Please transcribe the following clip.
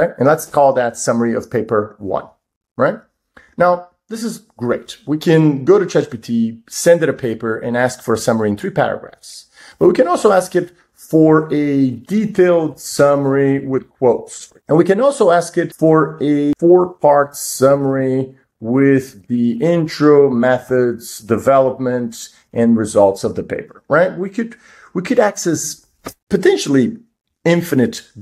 right? And let's call that summary of paper 1, right? Now, this is great. We can go to ChatGPT, send it a paper, and ask for a summary in 3 paragraphs. But we can also ask it for a detailed summary with quotes. And we can also ask it for a 4-part summary with the intro, methods, development, and results of the paper, right? We could access potentially infinite